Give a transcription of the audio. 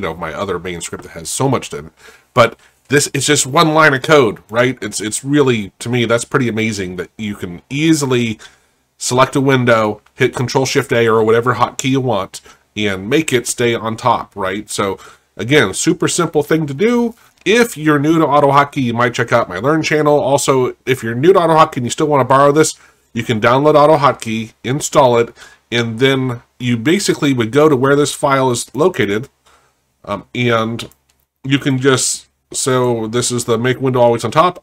know, my other main script that has so much in it. But this, it's just one line of code, right? It's really, to me, that's pretty amazing that you can easily select a window, hit Control-Shift-A or whatever hotkey you want, and make it stay on top, right? So again, super simple thing to do. If you're new to AutoHotkey, you might check out my Learn channel. Also, if you're new to AutoHotkey and you still want to borrow this, you can download AutoHotkey, install it, and then you basically would go to where this file is located, and you can just, so this is the make window always on top.